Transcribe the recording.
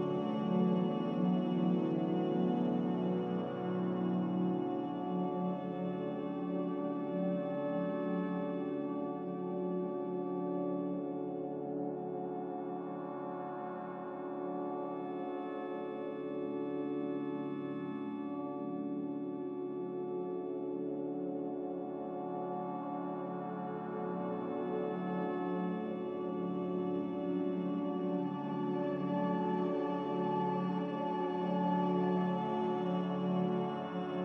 (no speech)